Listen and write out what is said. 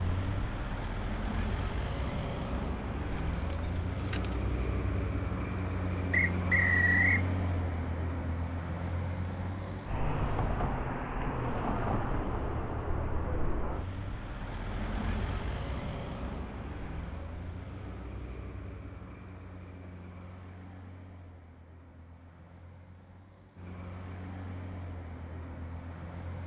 (no speech)